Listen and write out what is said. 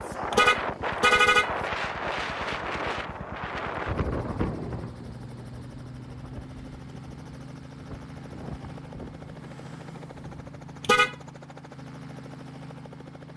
(no speech)